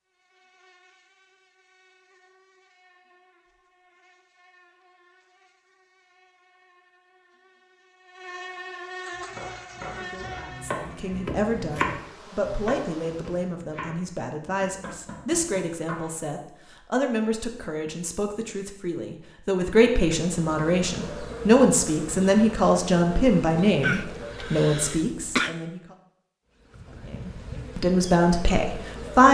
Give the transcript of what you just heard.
The king had ever done, but politely laid the blame of them on his bad advisers. This great example set, other members took courage and spoke the truth freely, though with great patience and moderation. No one speaks, and then he calls John Pym by name. No one speaks, and then he calls him by name. And was bound to pay